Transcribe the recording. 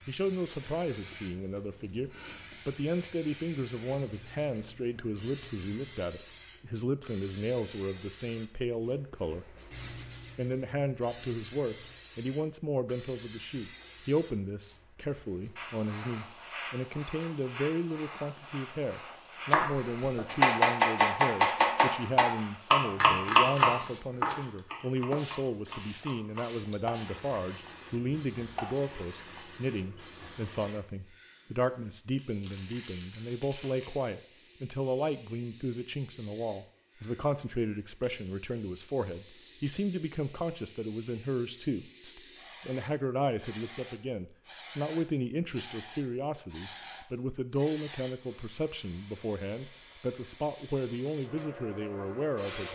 He showed no surprise at seeing another figure, but the unsteady fingers of one of his hands strayed to his lips as he looked at it. His lips and his nails were of the same pale lead color. And then the hand dropped to his work, and he once more bent over the chute. He opened this, carefully, on his knee, and it contained a very little quantity of hair, not more than 1 or 2 long golden hairs, which he had in summer day wound off upon his finger. Only one soul was to be seen, and that was Madame Defarge, who leaned against the doorpost, knitting, and saw nothing. The darkness deepened and deepened, and they both lay quiet, until a light gleamed through the chinks in the wall. As the concentrated expression returned to his forehead, he seemed to become conscious that it was in hers too, and the haggard eyes had looked up again, not with any interest or curiosity, but with a dull mechanical perception beforehand that the spot where the only visitor they were aware of had